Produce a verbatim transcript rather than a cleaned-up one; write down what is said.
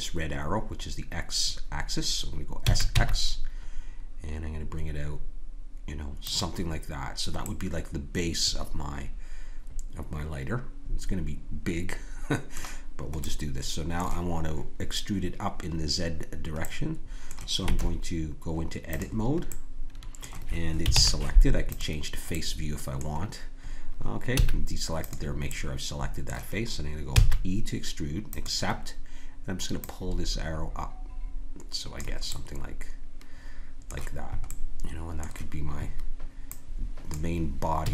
this red arrow, which is the x-axis. So I'm going to go S X, and I'm going to bring it out, you know, something like that. So that would be like the base of my of my lighter. It's going to be big, but we'll just do this. So now I want to extrude it up in the Z direction. So I'm going to go into edit mode, and it's selected. I could change to face view if I want. Okay, deselect it there, make sure I've selected that face, and I'm going to go E to extrude, accept, and I'm just going to pull this arrow up. So I get something like like that, you know, and that could be my the main body